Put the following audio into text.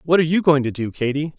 What are you going to do, Katie?